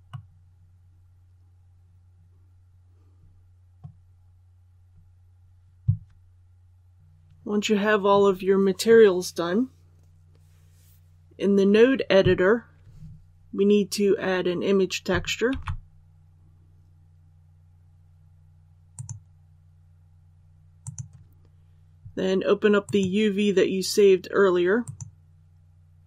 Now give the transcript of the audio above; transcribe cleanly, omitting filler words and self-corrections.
Once you have all of your materials done, in the node editor, we need to add an image texture. Then open up the UV that you saved earlier.